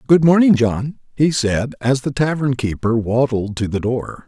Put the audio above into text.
"Good morning, John," he said as the tavern keeper waddled to the door.